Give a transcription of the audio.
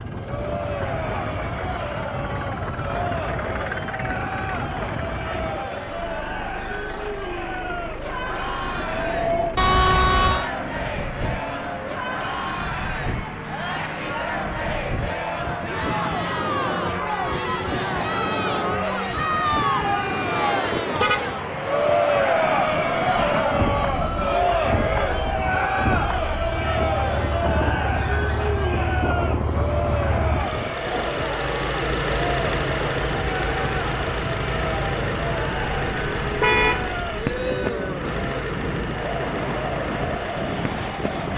(no speech)